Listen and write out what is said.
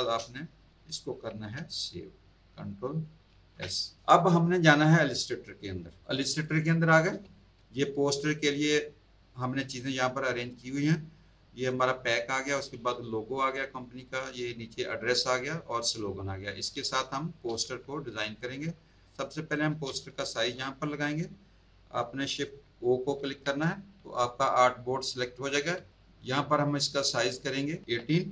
आपने इसको करना है सेव, कंट्रोल एस। अब हमने जाना है इलस्ट्रेटर के अंदर। इलस्ट्रेटर के अंदर आ गए, ये पोस्टर के लिए हमने चीज़ें यहाँ पर अरेंज की हुई हैं। ये हमारा पैक आ गया, उसके बाद लोगो आ गया कंपनी का, ये नीचे एड्रेस आ गया और स्लोगन आ गया। इसके साथ हम पोस्टर को डिज़ाइन करेंगे। सबसे पहले हम पोस्टर का साइज यहाँ पर लगाएंगे। आपने शिफ्ट ओ को क्लिक करना है तो आपका आर्ट बोर्ड सिलेक्ट हो जाएगा। यहाँ पर हम इसका साइज करेंगे 18